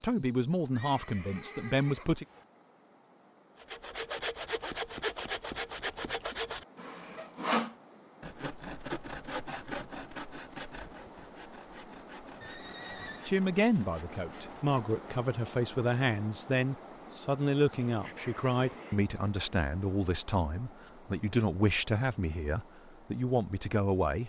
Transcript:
Toby was more than half convinced that Ben was putting... him again by the coat. Margaret covered her face with her hands, then, suddenly looking up, she cried, "Me to understand all this time that you do not wish to have me here, that you want me to go away?"